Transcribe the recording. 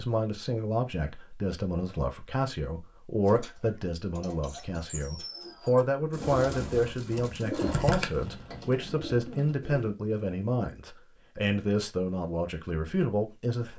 to mind a single object, Desdemona's love for Cassio, or that Desdemona loves Cassio, for that would require that there should be objective falsehoods which subsist independently of any minds, and this, though not logically refutable, is a